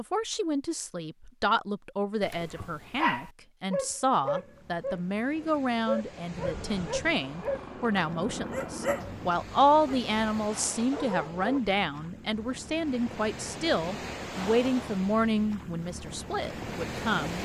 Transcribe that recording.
Before she went to sleep, Dot looked over the edge of her hammock and saw that the merry-go-round and the tin train were now motionless, while all the animals seemed to have run down and were standing quite still, waiting for morning when Mr. Split would come